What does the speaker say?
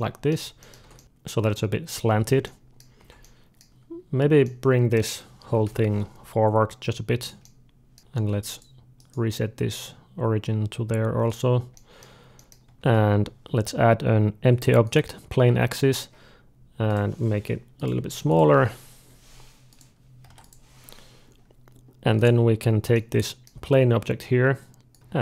like this, so that it's a bit slanted. Maybe bring this whole thing forward just a bit, and let's reset this origin to there also. And let's add an empty object, plane axis, and make it a little bit smaller. And then we can take this plane object here